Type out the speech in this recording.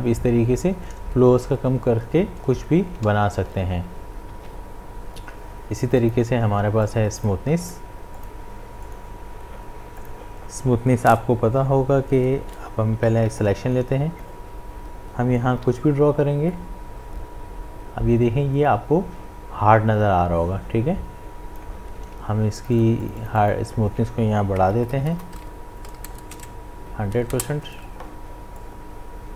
इस तरीके से फ्लोर्स का कम करके कुछ भी बना सकते हैं। इसी तरीके से हमारे पास है स्मूथनेस। स्मूथनेस आपको पता होगा कि अब हम पहले सिलेक्शन लेते हैं, हम यहाँ कुछ भी ड्रॉ करेंगे। अब ये देखें, ये आपको हार्ड नज़र आ रहा होगा, ठीक है। हम इसकी हार्ड स्मूथनेस को यहाँ बढ़ा देते हैं 100%।